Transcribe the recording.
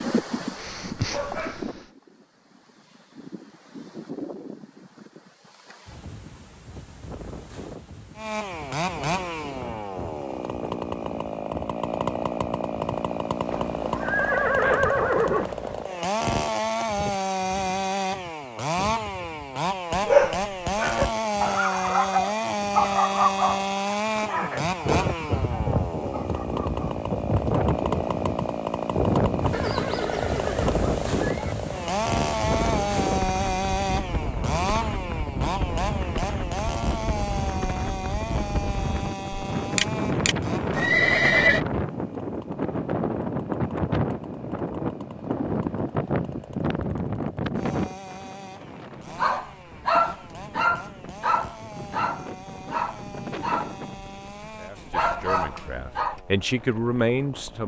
German craft. And she could remain